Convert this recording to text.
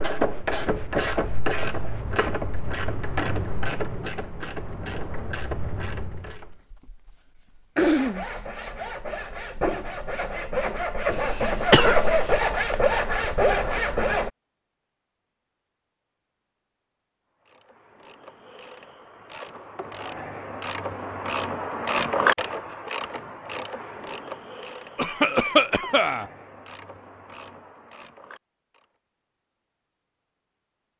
(no speech)